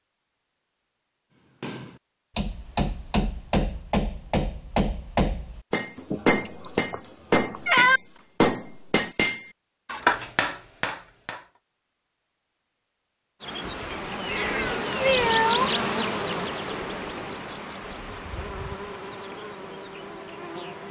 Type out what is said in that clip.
(no speech)